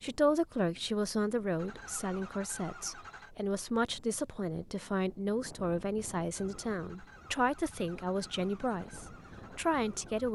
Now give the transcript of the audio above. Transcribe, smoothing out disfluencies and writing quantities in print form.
She told the clerk she was on the road selling corsets and was much disappointed to find no store of any size in the town. Tried to think I was Jenny Bryce, trying to get away